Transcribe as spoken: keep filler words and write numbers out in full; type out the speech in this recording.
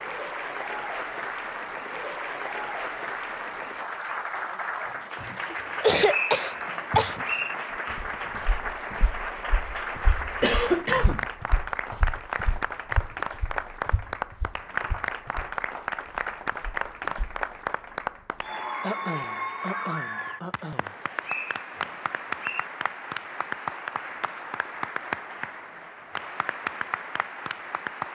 (no speech)